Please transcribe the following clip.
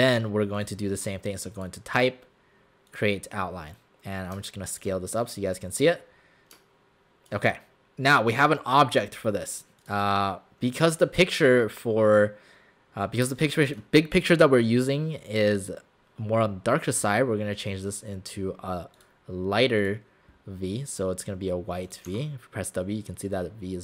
Then we're going to do the same thing. So going to type, create outline. And I'm just going to scale this up so you guys can see it. Okay. Now we have an object for this. Because the picture big picture that we're using is more on the darker side, we're going to change this into a lighter V. So it's going to be a white V. If you press W, you can see that V is